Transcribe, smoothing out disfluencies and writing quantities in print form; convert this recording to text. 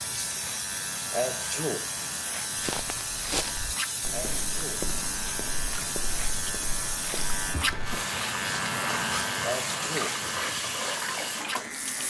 (no speech)